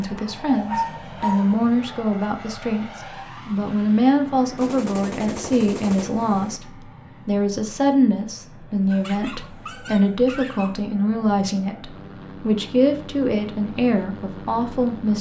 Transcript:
with his friends, and the mourners go about the streets; but when a man falls overboard at sea and is lost, there is a suddenness in the event, and a difficulty in realizing it, which give to it an air of awful mystery.